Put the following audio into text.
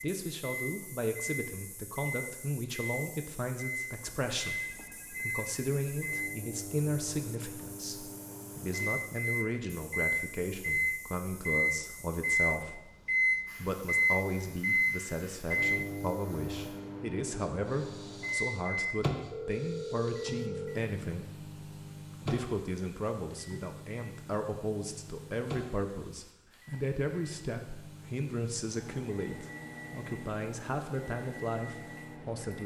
This we shall do by exhibiting the conduct in which alone it finds its expression, and considering it in its inner significance. It is not an original gratification coming to us of itself, but must always be the satisfaction of a wish. It is, however, so hard to attain or achieve anything. Difficulties and troubles without end are opposed to every purpose, and at every step hindrances accumulate, occupying half the time of life, constantly